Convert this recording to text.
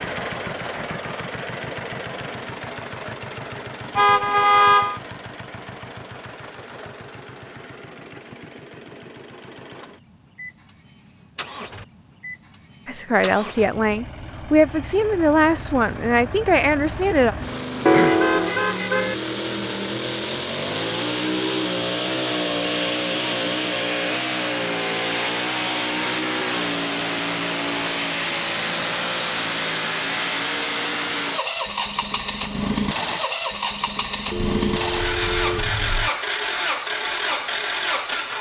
cried Elsie at length. "We have examined the last one, and I think I understand it all."